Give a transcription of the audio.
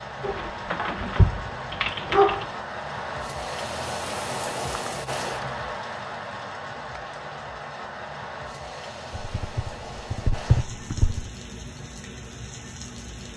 (no speech)